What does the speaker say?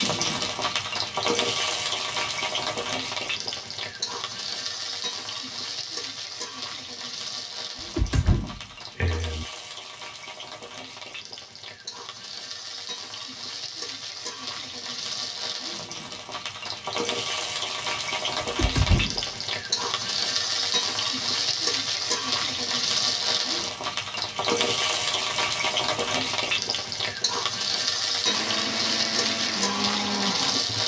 And